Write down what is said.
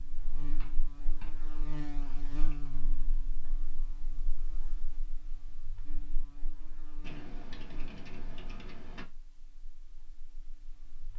(no speech)